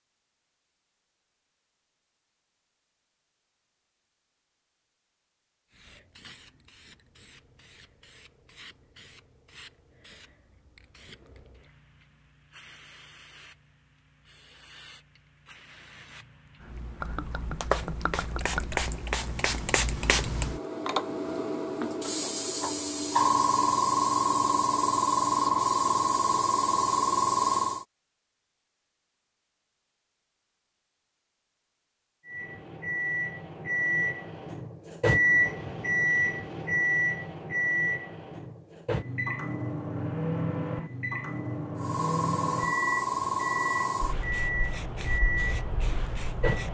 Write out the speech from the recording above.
(no speech)